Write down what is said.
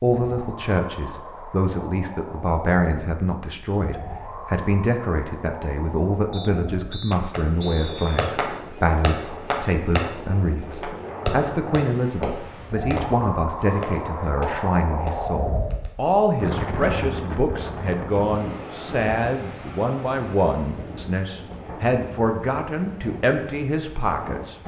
All the little churches, those at least that the barbarians had not destroyed, had been decorated that day with all that the villagers could muster in the way of flags, banners, tapers, and wreaths. As for Queen Elizabeth, let each one of us dedicate to her a shrine in his soul. All his precious books had gone sad, one by one. Had forgotten to empty his pockets.